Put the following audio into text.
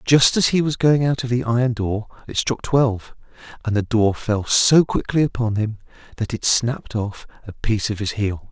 Just as he was going out of the iron door, it struck 12, and the door fell so quickly upon him that it snapped off a piece of his heel.